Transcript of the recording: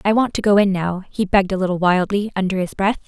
I want to go in now, he begged a little wildly under his breath.